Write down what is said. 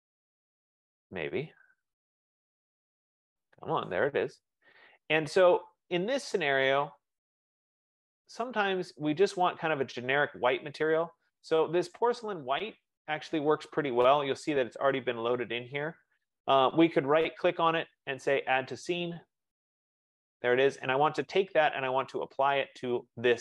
Maybe. Come on, there it is. And so in this scenario, sometimes we just want kind of a generic white material. So this porcelain white actually works pretty well. You'll see that it's already been loaded in here. We could right click on it and say add to scene. There it is. And I want to take that and I want to apply it to this